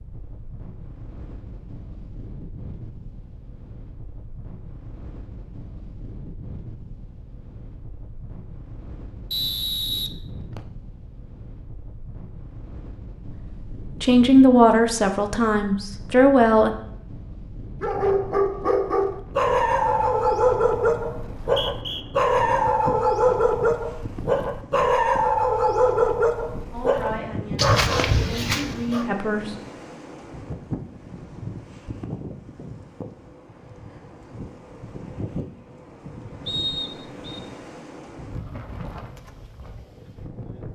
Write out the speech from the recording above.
Changing the water several times. Stir well. All dry onions, green peppers.